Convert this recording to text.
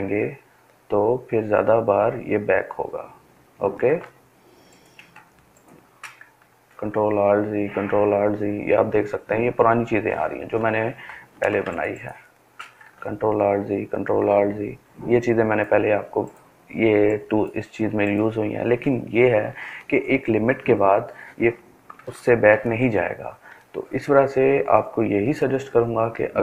तो फिर ज़्यादा बार ये बैक होगा। ओके, कंट्रोल आल्ट जी, ये आप देख सकते हैं ये पुरानी चीज़ें आ रही हैं जो मैंने पहले बनाई है। कंट्रोल आल्ट जी, ये चीज़ें मैंने पहले आपको ये इस चीज़ में यूज़ हुई हैं, लेकिन ये है कि एक लिमिट के बाद ये उससे बैक नहीं जाएगा। तो इस वजह से आपको यही सजेस्ट करूँगा कि